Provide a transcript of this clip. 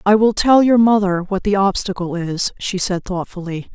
"I will tell your mother what the obstacle is," she said thoughtfully.